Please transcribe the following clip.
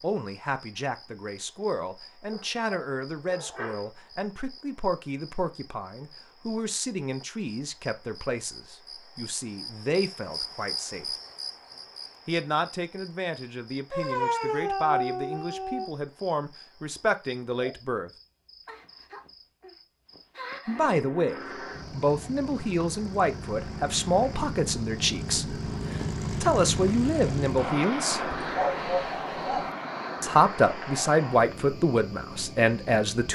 Only Happy Jack the Gray Squirrel, and Chatterer the Red Squirrel, and Prickly Porky the Porcupine, who were sitting in trees, kept their places. You see, they felt quite safe. He had not taken advantage of the opinion which the great body of the English people had formed respecting the late birth. By the way, both Nimbleheels and Whitefoot have small pockets in their cheeks. Tell us where you live, Nimbleheels. Hopped up beside Whitefoot the Wood Mouse, and as the